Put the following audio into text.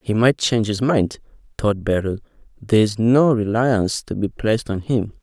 He might change his mind, thought Beryl. There is no reliance to be placed on him.